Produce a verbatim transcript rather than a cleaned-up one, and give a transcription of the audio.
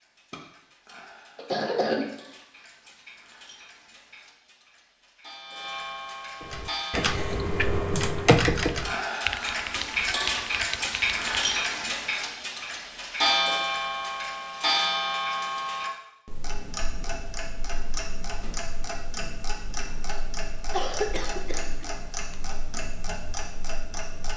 (no speech)